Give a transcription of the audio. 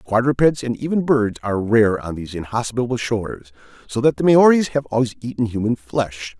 Quadrupeds and even birds are rare on these inhospitable shores, so that the Maoris have always eaten human flesh.